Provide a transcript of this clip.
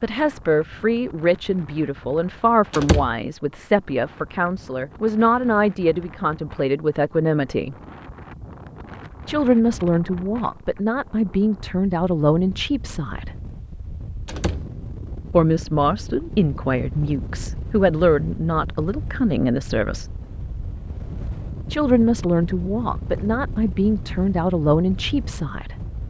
But Hesper, free, rich, and beautiful, and far from wise, with Sepia for counsellor, was not an idea to be contemplated with equanimity. Children must learn to walk, but not by being turned out alone in Cheapside. "For Miss Marston?" inquired Mewks, who had learned not a little cunning in the service. Children must learn to walk, but not by being turned out alone in Cheapside.